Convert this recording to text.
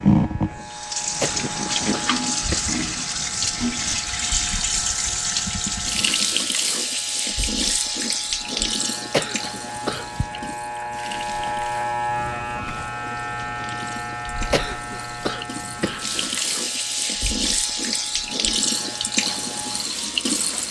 (no speech)